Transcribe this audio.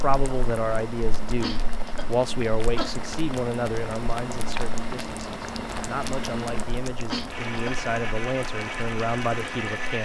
probable that our ideas do, whilst we are awake, succeed one another in our minds at certain distances, not much unlike the images in the inside of a lantern turned round by the heat of a candle.